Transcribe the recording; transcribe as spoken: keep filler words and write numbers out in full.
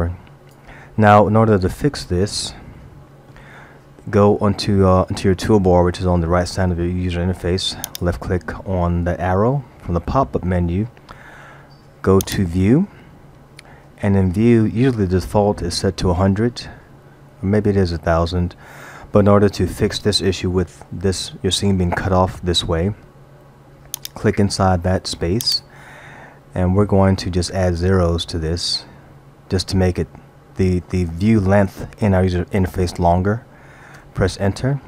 Now, in order to fix this, go onto uh, into your toolbar, which is on the right side of your user interface. Left click on the arrow from the pop-up menu. Go to View, and in View, usually the default is set to one hundred, or maybe it is one thousand. But in order to fix this issue with this your scene being cut off this way, click inside that space, and we're going to just add zeros to this, just to make it the the view length in our user interface longer. Press enter,